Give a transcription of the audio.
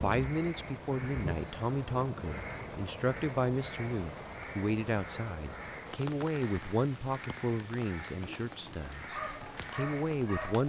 5 minutes before midnight, Tommy Tonkin, instructed by Mr. Newt, who waited outside, came away with one pocketful of rings and shirt studs.